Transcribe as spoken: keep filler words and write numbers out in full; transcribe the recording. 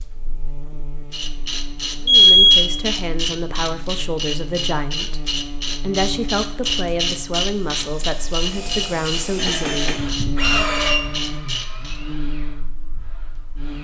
The woman placed her hands on the powerful shoulders of the giant, and as she felt the play of the swelling muscles that swung her to the ground so easily,